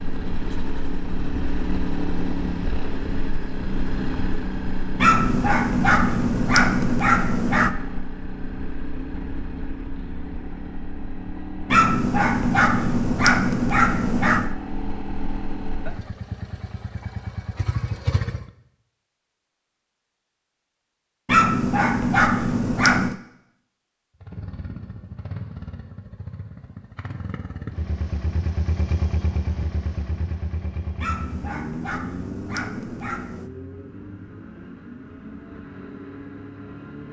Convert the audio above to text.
(no speech)